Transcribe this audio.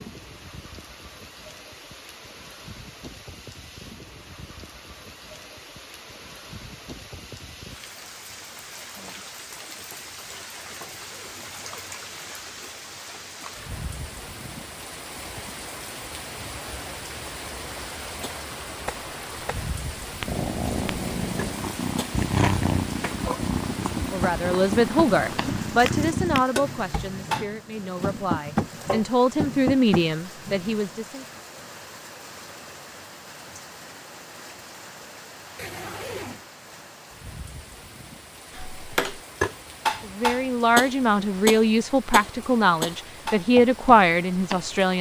Rather Elizabeth Hogarth, but to this inaudible question the spirit made no reply, and told him through the medium that he was very large amount of real useful practical knowledge that he had acquired in his Australian